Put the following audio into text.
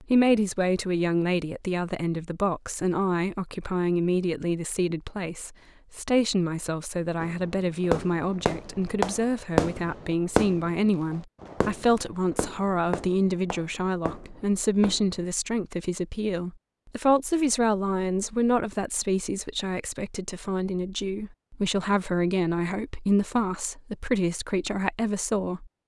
He made his way to a young lady at the other end of the box, and I, occupying immediately the seated place, stationed myself so that I had a better view of my object and could observe her without being seen by anyone. I felt at once horror of the individual Shylock, and submission to the strength of his appeal. The faults of Israel Lyons were not of that species which I expected to find in a Jew. We shall have her again, I hope, in the farce, the prettiest creature I ever saw.